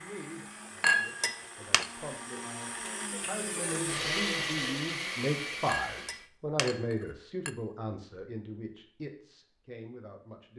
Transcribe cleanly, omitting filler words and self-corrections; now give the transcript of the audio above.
Make 5. When I had made a suitable answer into which its came without much